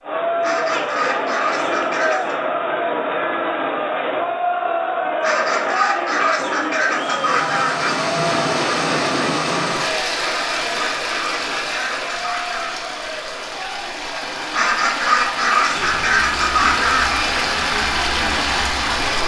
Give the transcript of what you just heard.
(no speech)